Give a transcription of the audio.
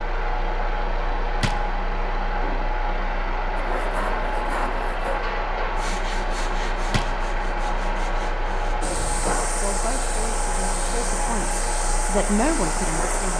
That no one could understand.